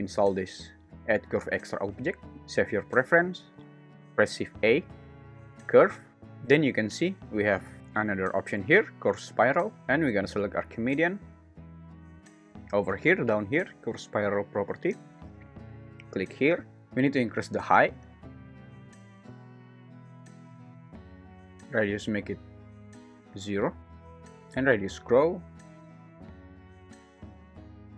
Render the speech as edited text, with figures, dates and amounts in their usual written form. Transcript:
Install this. Add curve extra object, save your preference, press Shift A, curve. Then you can see we have another option here, curve spiral, and we're gonna select Archimedean. Over here, down here, curve spiral property. Click here. We need to increase the height. Radius make it 0, and radius grow.